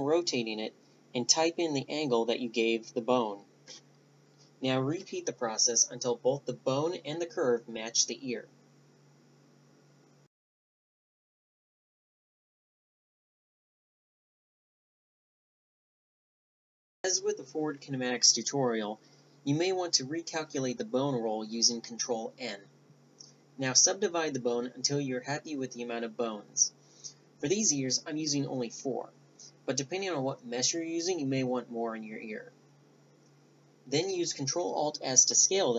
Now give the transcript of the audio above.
rotating it, and type in the angle that you gave the bone. Now repeat the process until both the bone and the curve match the ear. As with the forward kinematics tutorial, you may want to recalculate the bone roll using Ctrl N. Now subdivide the bone until you're happy with the amount of bones. For these ears, I'm using only 4, but depending on what mesh you're using, you may want more in your ear. Then use Ctrl Alt S to scale them.